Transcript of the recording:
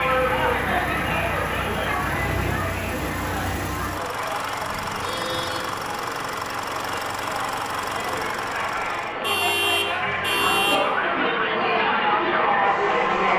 (no speech)